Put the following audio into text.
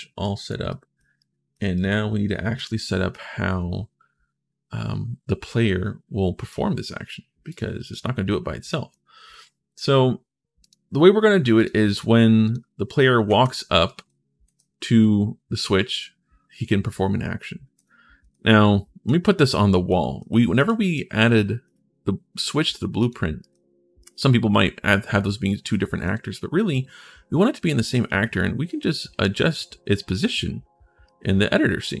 all set up. And now we need to actually set up how the player will perform this action, because it's not going to do it by itself. So the way we're going to do it is when the player walks up to the switch, he can perform an action. Now, let me put this on the wall. Whenever we added the switch to the blueprint, some people might have those being two different actors, but really we want it to be in the same actor, and we can just adjust its position in the editor scene.